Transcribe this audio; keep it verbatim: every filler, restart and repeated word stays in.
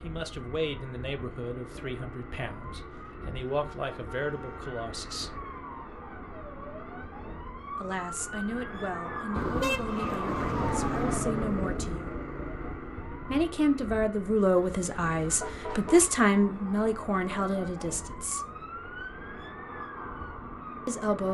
He must have weighed in the neighborhood of three hundred pounds, and he walked like a veritable colossus. Alas, I know it well, and you overwhelm me by your greatness, so I will say no more to you. Manicamp devoured the rouleau with his eyes, but this time Melicorne held it at a distance. His elbow